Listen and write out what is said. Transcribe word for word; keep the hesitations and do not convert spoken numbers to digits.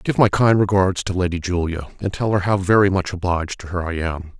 Give my kind regards to Lady Julia, and tell her how very much obliged to her I am.